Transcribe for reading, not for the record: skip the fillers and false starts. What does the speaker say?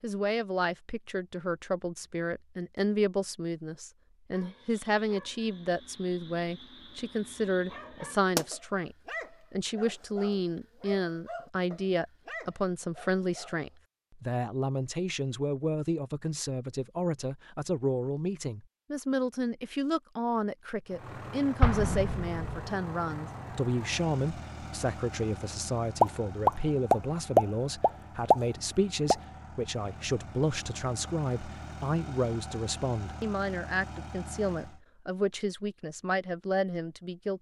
His way of life pictured to her troubled spirit an enviable smoothness, and his having achieved that smooth way she considered a sign of strength, and she wished to lean in idea upon some friendly strength. Their lamentations were worthy of a Conservative orator at a rural meeting. Miss Middleton, if you look on at cricket, in comes a safe man for 10 runs. W. Sharman, Secretary of the Society for the Repeal of the Blasphemy Laws, had made speeches, which I should blush to transcribe. I rose to respond. A minor act of concealment, of which his weakness might have led him to be guilty,